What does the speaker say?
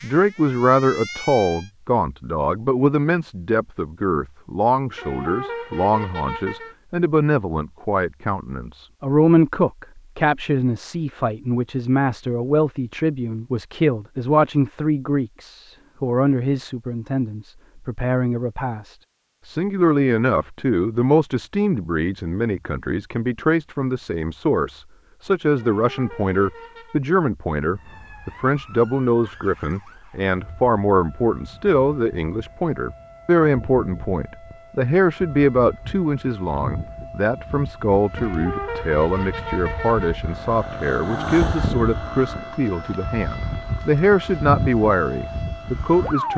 Drake was rather a tall, gaunt dog, but with immense depth of girth, long shoulders, long haunches, and a benevolent, quiet countenance. A Roman cook, captured in a sea fight in which his master, a wealthy tribune, was killed, is watching 3 Greeks, who are under his superintendence, preparing a repast. Singularly enough, too, the most esteemed breeds in many countries can be traced from the same source, such as the Russian Pointer, the German Pointer, the French double-nosed Griffon, and, far more important still, the English Pointer. Very important point. The hair should be about 2 inches long, that from skull to root of tail a mixture of hardish and soft hair which gives a sort of crisp feel to the hand. The hair should not be wiry. The coat is